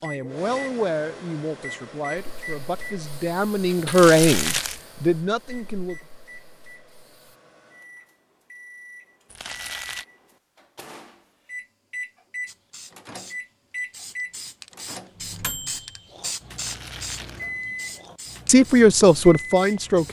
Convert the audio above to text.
I am well aware, Eumolpus replied, to rebut this damning harangue, that nothing can look... See for yourselves what a fine stroke